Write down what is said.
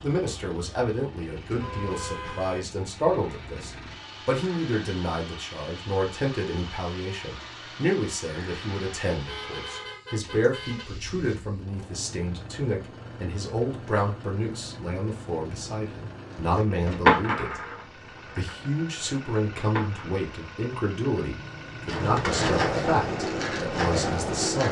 The minister was evidently a good deal surprised and startled at this, but he neither denied the charge nor attempted any palliation, merely saying that he would attend, of course. His bare feet protruded from beneath his stained tunic, and his old brown burnous lay on the floor beside him. Not a man believed it. The huge superincumbent weight of incredulity could not disturb the fact that was as the sun